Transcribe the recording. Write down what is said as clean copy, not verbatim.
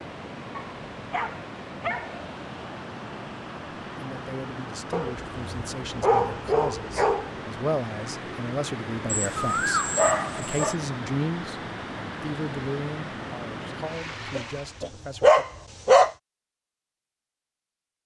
that they are to be distinguished from sensations by their causes, as well as, in a lesser degree, by their effects. The cases of dreams and fever delirium are called to adjust to Professor